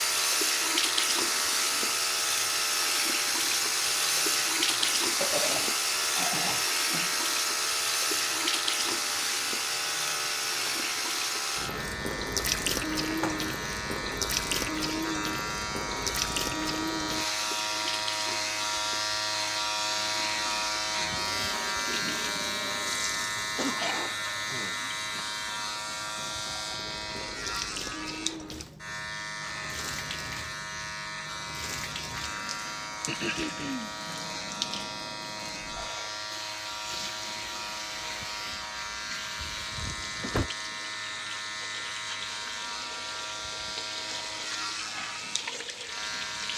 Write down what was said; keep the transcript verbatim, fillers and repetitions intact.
(no speech)